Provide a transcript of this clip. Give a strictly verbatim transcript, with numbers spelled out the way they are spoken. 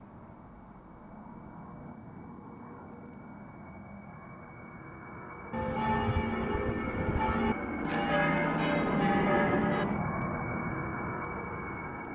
(no speech)